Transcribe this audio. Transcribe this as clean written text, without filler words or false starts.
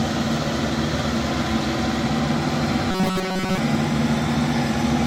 (no speech)